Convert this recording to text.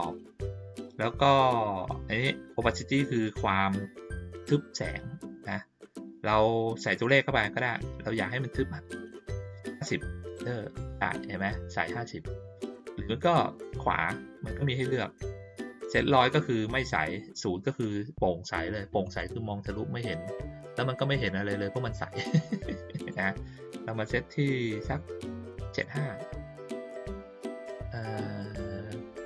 อบแล้วก็opacity คือความทึบแสงนะเราใส่ตัวเลขเข้าไปก็ได้เราอยากให้มันทึบ50ได้เห็นไหมใส่50หรือก็ขวามันก็มีให้เลือกเซต100ก็คือไม่ใส0ก็คือโปร่งใสเลยโปร่งใสคือมองทะลุไม่เห็นแล้วมันก็ไม่เห็นอะไรเลยเพราะมันใส นะเรามาเซตที่สัก75